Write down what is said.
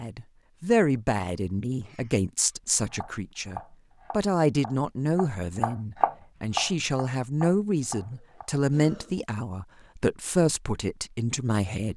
bad in me against such a creature. But I did not know her then, and she shall have no reason to lament the hour that first put it into my head.